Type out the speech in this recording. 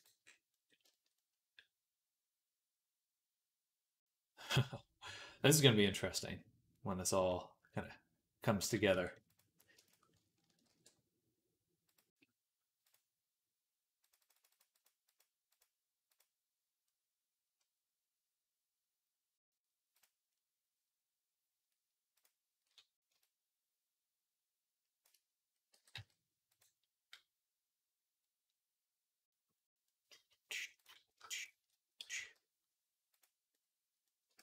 This is going to be interesting when this all kind of comes together.